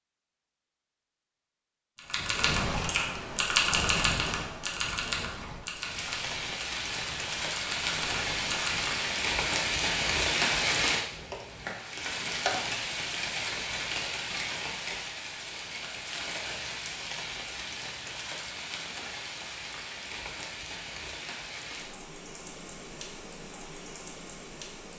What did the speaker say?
(no speech)